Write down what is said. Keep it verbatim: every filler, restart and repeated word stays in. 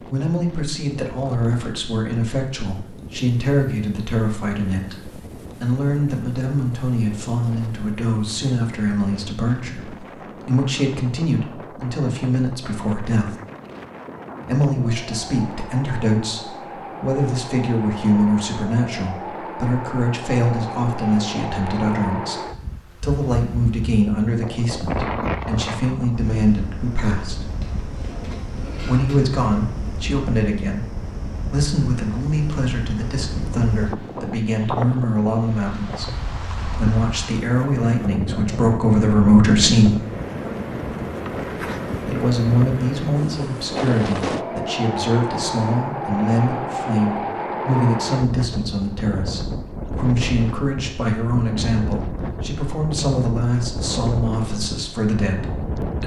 When Emily perceived that all her efforts were ineffectual, she interrogated the terrified Annette, and learned that Madame Montoni had fallen into a doze soon after Emily's departure, in which she had continued until a few minutes before her death. Emily wished to speak to end her doubts whether this figure were human or supernatural, but her courage failed as often as she attempted utterance, till the light moved again under the casement, and she faintly demanded who passed. When he was gone, she opened it again, listened with an gloomy pleasure to the distant thunder that began to murmur along the mountains, and watched the arrowy lightnings which broke over the remoter scene. It was in one of these moments of obscurity that she observed a small and lambent flame moving at some distance on the terrace, whom she encouraged by her own example. She performed some of the last solemn offices for the dead,